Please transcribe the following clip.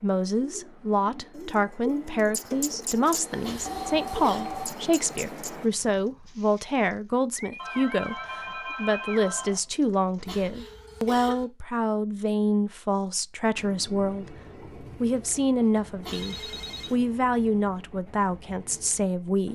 Moses, Lot, Tarquin, Pericles, Demosthenes, St. Paul, Shakespeare, Rousseau, Voltaire, Goldsmith, Hugo, but the list is too long to give. Well, proud, vain, false, treacherous world, we have seen enough of thee. We value not what thou canst say of we.